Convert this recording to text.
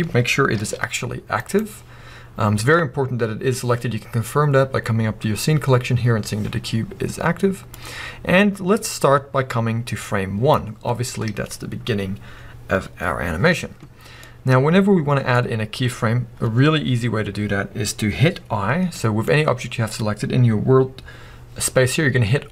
Make sure it is actually active. It's very important that it is selected. You can confirm that by coming up to your scene collection here and seeing that the cube is active. And let's start by coming to frame 1. Obviously, that's the beginning of our animation. Now, whenever we want to add in a keyframe, a really easy way to do that is to hit I. So with any object you have selected in your world space here, you're going to hit